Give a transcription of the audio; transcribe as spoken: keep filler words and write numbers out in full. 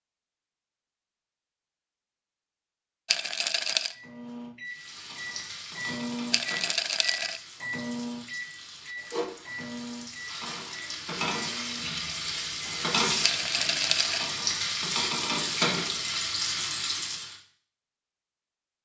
(no speech)